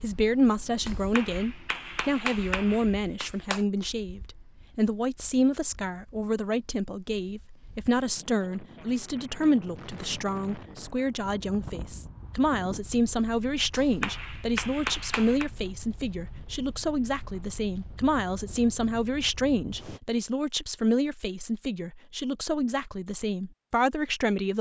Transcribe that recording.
His beard and mustache had grown again, now heavier and more mannish from having been shaved, and the white seam of a scar over the right temple gave, if not a stern, at least a determined look to the strong, square-jawed young face. To Myles it seemed somehow very strange that his lordship's familiar face and figure should look so exactly the same. Farther extremity of the